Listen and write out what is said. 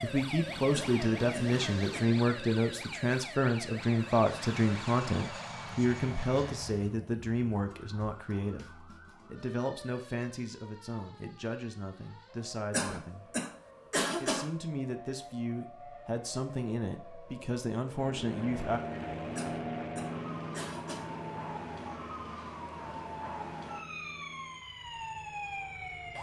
If we keep closely to the definition that dream work denotes the transference of dream thoughts to dream content, we are compelled to say that the dream work is not creative. It develops no fancies of its own. It judges nothing, decides nothing. It seemed to me that this view had something in it, because the unfortunate youth